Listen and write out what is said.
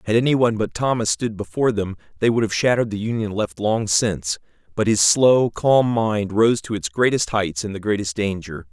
Had anyone but Thomas stood before them, they would have shattered the union left long since. But his slow, calm mind rose to its greatest heights in the greatest danger.